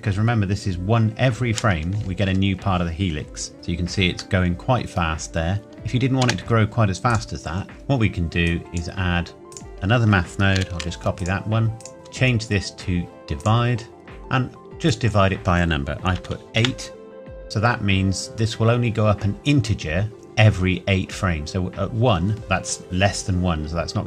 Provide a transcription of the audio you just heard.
Because remember, this is every frame we get a new part of the helix. So you can see it's going quite fast there. If you didn't want it to grow quite as fast as that, what we can do is add another math node. I'll just copy that one, change this to divide, and just divide it by a number. I put 8. So that means this will only go up an integer every 8 frames. So at 1, that's less than 1, so that's not